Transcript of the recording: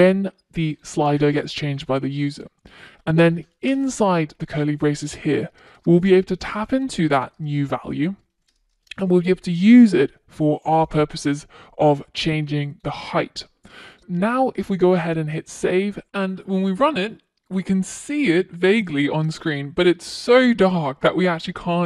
Then the slider gets changed by the user. And then inside the curly braces here, we'll be able to tap into that new value and we'll be able to use it for our purposes of changing the height. Now, if we go ahead and hit save, and when we run it, we can see it vaguely on screen, but it's so dark that we actually can't